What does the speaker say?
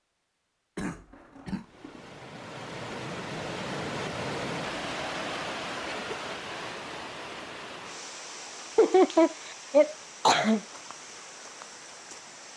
It